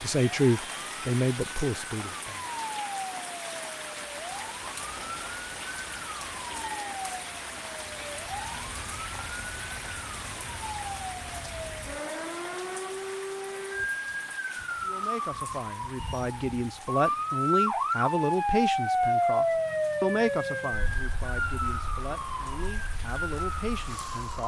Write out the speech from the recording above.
To say truth, they made but poor speed of fire. "You'll make us a fire," replied Gideon Spilett. "Only have a little patience, Pencroft." "You'll make us a fire," replied Gideon Spilett. "Only have a little patience, Pencroft."